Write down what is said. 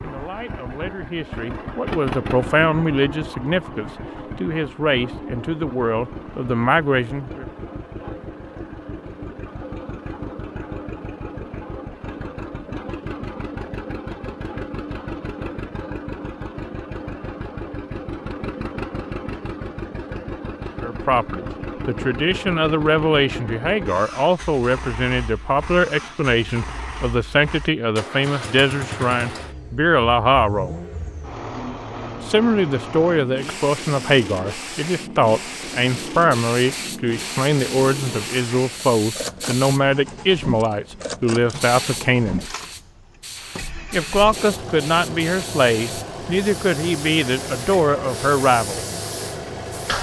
In the light of later history, what was the profound religious significance to his race and to the world of the migration? Property. The tradition of the revelation to Hagar also represented the popular explanation of the sanctity of the famous desert shrine Bir Lahai. Similarly, the story of the expulsion of Hagar, it is thought, aims primarily to explain the origins of Israel's foes, the nomadic Ishmaelites who lived south of Canaan. If Glaucus could not be her slave, neither could he be the adorer of her rival.